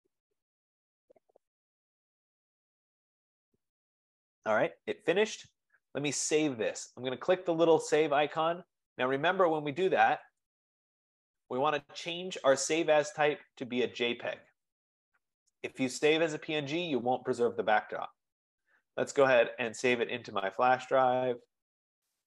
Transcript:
All right, it finished. Let me save this. I'm going to click the little save icon. Now remember, when we do that, we want to change our save as type to be a JPEG. If you save as a PNG, you won't preserve the backdrop. Let's go ahead and save it into my flash drive.